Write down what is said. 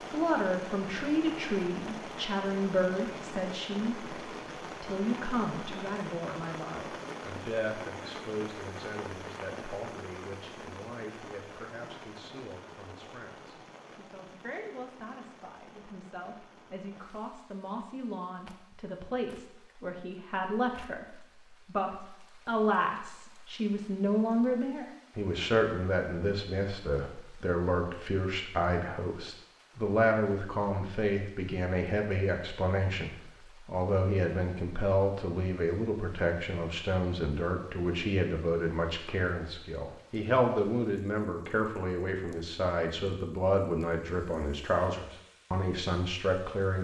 "Flutter from tree to tree, chattering bird," said she, "till you come to Ratibor, my love." Death and exposed to its enemies that poverty which in life he had perhaps concealed from his friends. He felt very well satisfied with himself as he crossed the mossy lawn to the place where he had left her. But, alas, she was no longer there. He was certain that in this vista there lurked fierce-eyed hosts. The latter with calm faith began a heavy explanation, although he had been compelled to leave a little protection of stones and dirt to which he had devoted much care and skill. He held the wounded member carefully away from his side so that the blood would not drip on his trousers. On a sun-struck clearing